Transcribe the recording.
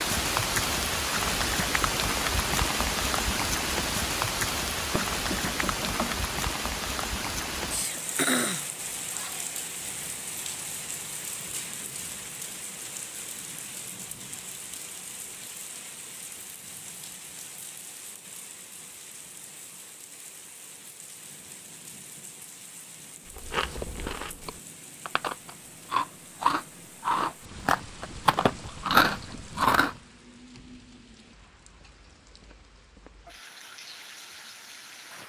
(no speech)